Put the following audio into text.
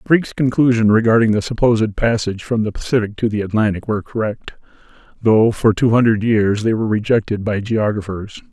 Freke's conclusion regarding the supposed passage from the Pacific to the Atlantic were correct, though for 200 years they were rejected by geographers.